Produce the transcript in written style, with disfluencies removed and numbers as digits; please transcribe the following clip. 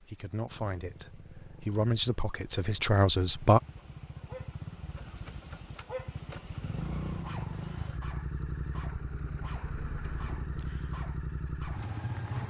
He could not find it. He rummaged the pockets of his trousers, but...